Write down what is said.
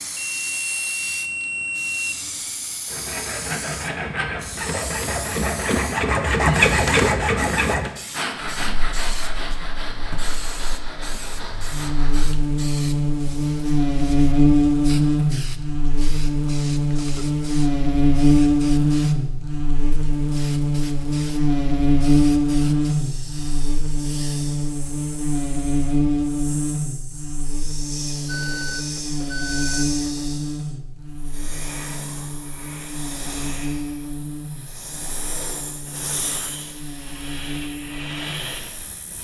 (no speech)